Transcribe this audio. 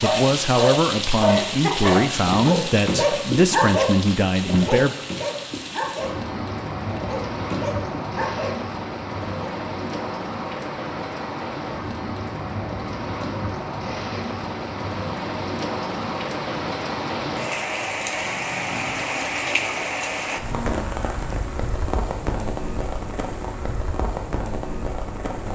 It was, however, upon inquiry found that this Frenchman who died in